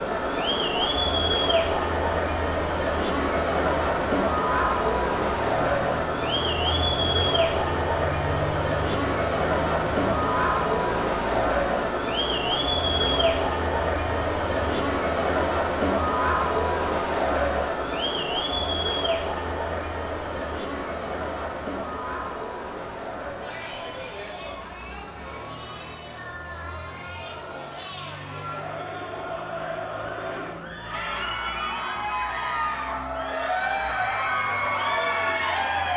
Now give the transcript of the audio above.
(no speech)